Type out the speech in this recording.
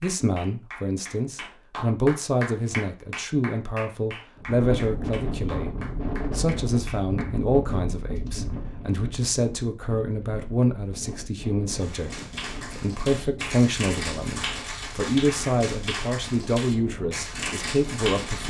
This man, for instance, had on both sides of his neck a true and powerful levator claviculae, such as is found in all kinds of apes, and which is said to occur in about 1 out of 60 human subjects, in perfect functional development, for either side of the partially double uterus is capable of